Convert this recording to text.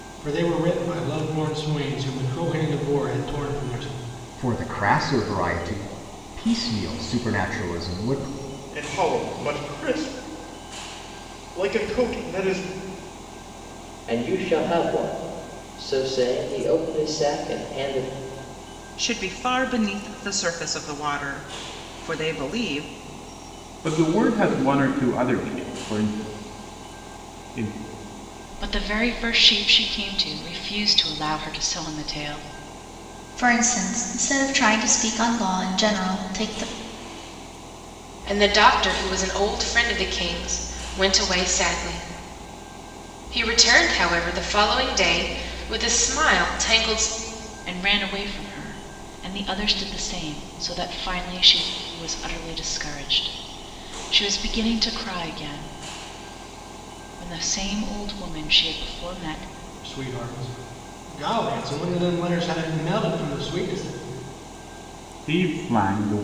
For they were written by love-born swains whom the Kohen of Gor had torn from their... For the crasser variety, piecemeal supernaturalism would... And hollow, but crisp, like a coat that is... And you shall have one. So saying, he opened his sack and handed... Should be far beneath the surface of the water, for they believe... But the word has one or two other meanings, for instance. But the very first sheep she came to refused to allow her to sew on the tail. For instance, instead of trying to speak on law in general, take the... And the doctor, who was an old friend of the king's, went away sadly. He returned, however, the following day, with a smile tangled... and ran away from her, and the others did the same, so that finally she was utterly discouraged. She was beginning to cry again, when the same old woman she had before met... Sweethearts. Golly, it's one of them letters had it melted from the sweetness. Steve slang the